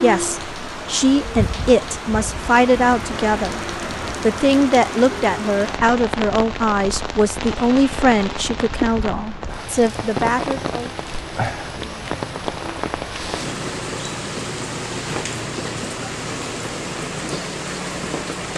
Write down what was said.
Yes, she and it must fight it out together. The thing that looked at her out of her own eyes was the only friend she could count on. As if the battered